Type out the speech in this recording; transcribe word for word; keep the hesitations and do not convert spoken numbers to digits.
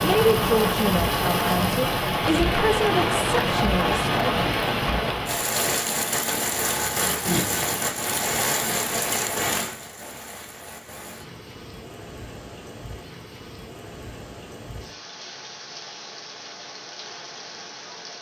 Lady Georgina, I answered, is a person of exceptional discretion.